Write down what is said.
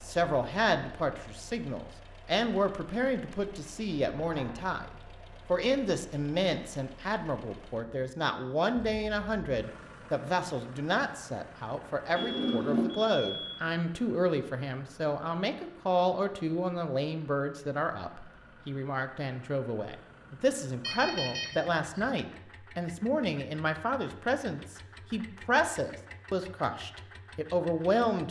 Several had departure signals and were preparing to put to sea at morning tide. For in this immense and admirable port there is not one day in 100 that vessels do not set out for every quarter of the globe. I'm too early for him, so I'll make a call or two on the lame birds that are up, he remarked and drove away. This is incredible that last night and this morning in my father's presence he presses was crushed. It overwhelmed